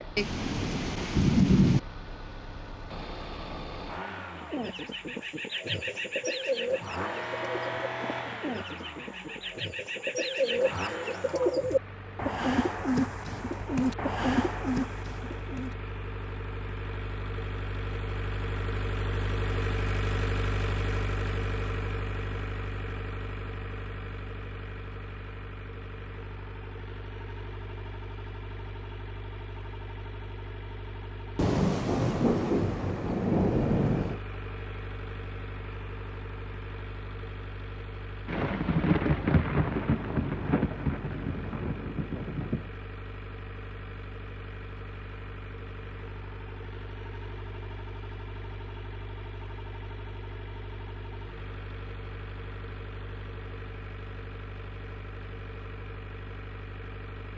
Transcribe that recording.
(no speech)